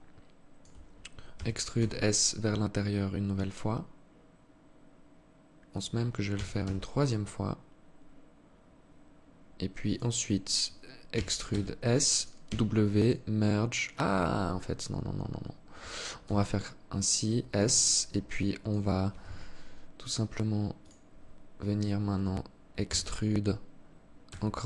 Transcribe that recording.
Extrude S vers l'intérieur une nouvelle fois. Je pense même que je vais le faire une troisième fois. Et puis ensuite, extrude S, W, merge. Ah, en fait, non. On va faire ainsi, S, et puis on va tout simplement venir maintenant extrude encore